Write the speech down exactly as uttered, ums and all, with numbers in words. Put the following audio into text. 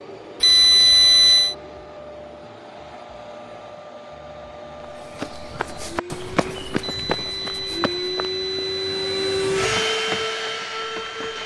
(no speech)